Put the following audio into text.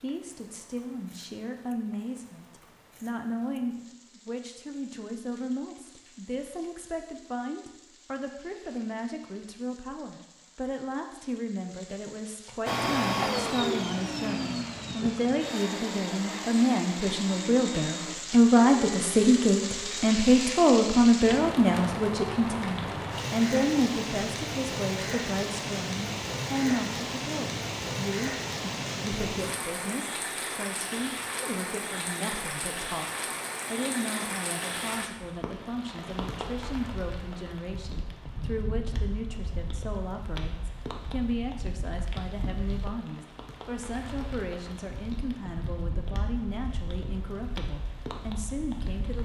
He stood still in sheer amazement, not knowing which to rejoice over most, this unexpected find or the proof of the magic root's real power. But at last he remembered that it was quite time to be starting on his journey. On the very eve of the wedding, a man pushing a wheelbarrow arrived at the city gate and paid toll upon a barrel of nails which it contained, and then made the best of his way to the bride's dwelling and knocked at the door. You would get business, cried she. You would get for nothing but talk. It is not, however, possible that the functions of nutrition, growth, and generation, through which the nutritive soul operates, can be exercised by the heavenly bodies, for such operations are incompatible with the body naturally incorruptible, and soon came to the